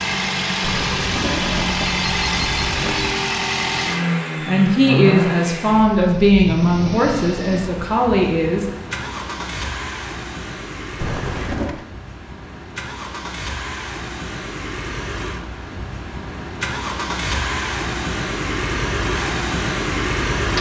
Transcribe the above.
And he is as fond of being among horses as a collie is.